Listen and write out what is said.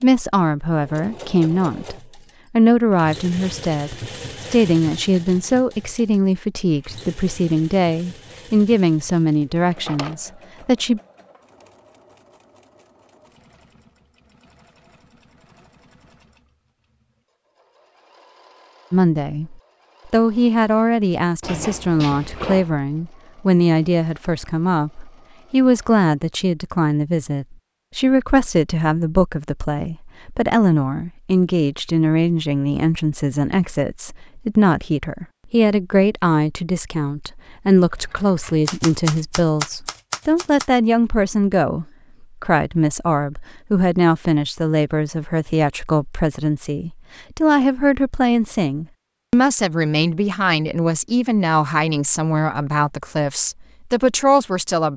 Miss Arbe, however, came not. A note arrived in her stead, stating that she had been so exceedingly fatigued the preceding day, in giving so many directions, that she Monday. Though he had already asked his sister-in-law to Clavering, when the idea had first come up, he was glad that she had declined the visit. She requested to have the book of the play, but Elinor, engaged in arranging the entrances and exits, did not heed her. He had a great eye to discount, and looked closely into his bills. "Don't let that young person go," cried Miss Arbe, who had now finished the labours of her theatrical presidency, "till I have heard her play and sing." She must have remained behind, and was even now hiding somewhere about the cliffs. The patrols were still